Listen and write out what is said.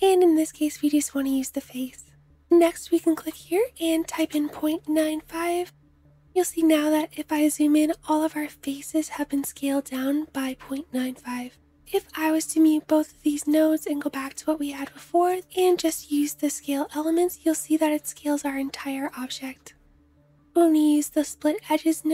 and in this case we just want to use the face. Next we can click here and type in 0.95. You'll see now that if I zoom in, all of our faces have been scaled down by 0.95. If I was to mute both of these nodes and go back to what we had before and just use the scale elements, you'll see that it scales our entire object. When we use the split edges node,